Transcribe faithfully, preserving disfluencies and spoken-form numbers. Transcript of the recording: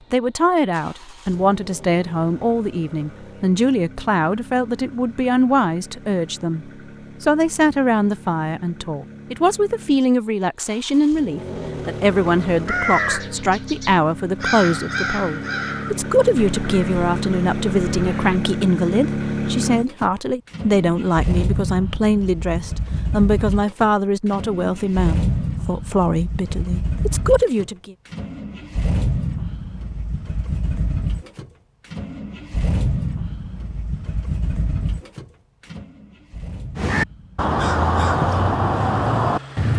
They were tired out and wanted to stay at home all the evening, and Julia Cloud felt that it would be unwise to urge them. So they sat around the fire and talked. It was with a feeling of relaxation and relief that everyone heard the clocks strike the hour for the close of the poll. "It's good of you to give your afternoon up to visiting a cranky invalid," she said heartily. "They don't like me because I'm plainly dressed, and because my father is not a wealthy man," thought Florrie bitterly. "It's good of you to give..."